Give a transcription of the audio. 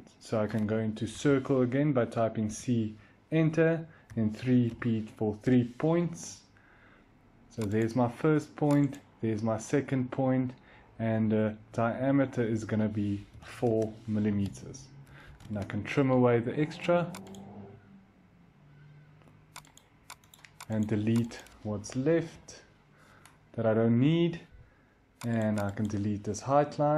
So I can go into circle again by typing C, enter, and 3 repeat for 3 points. So there's my first point, there's my second point, and the diameter is going to be 4 millimeters. And I can trim away the extra and delete what's left that I don't need, and I can delete this height line.